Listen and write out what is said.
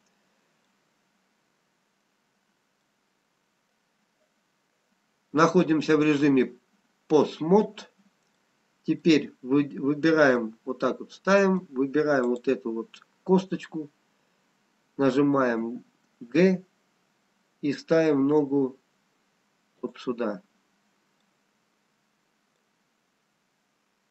Находимся в режиме POS-Mode. Теперь выбираем, вот так вот ставим, выбираем вот эту вот косточку, нажимаем G и ставим ногу вот сюда.